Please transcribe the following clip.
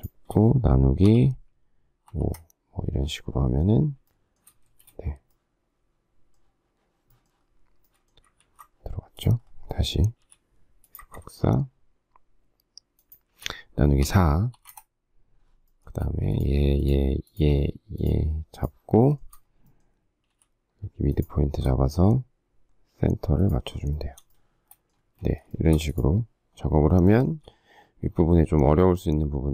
잡고 나누기 5 뭐 이런 식으로 하면은 네. 들어갔죠? 다시 박사 나누기 4 그 다음에 얘 잡고 여기 미드 포인트 잡아서 센터를 맞춰주면 돼요. 네, 이런 식으로 작업을 하면 윗부분에 좀 어려울 수 있는 부분